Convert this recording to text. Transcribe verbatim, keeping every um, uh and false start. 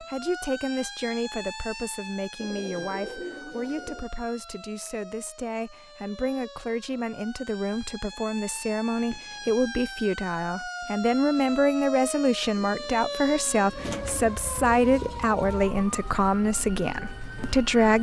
Had you taken this journey for the purpose of making me your wife, were you to propose to do so this day and bring a clergyman into the room to perform this ceremony, it would be futile. And then, remembering the resolution marked out for herself, subsided outwardly into calmness again. To drag